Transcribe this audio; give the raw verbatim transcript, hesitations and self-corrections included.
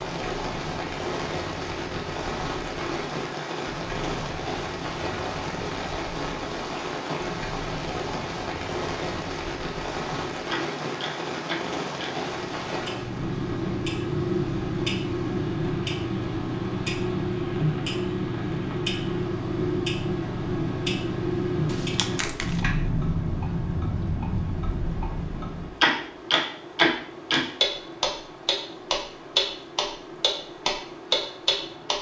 (no speech)